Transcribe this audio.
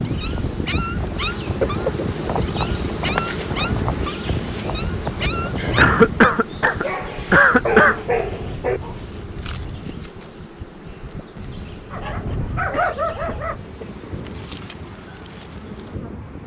(no speech)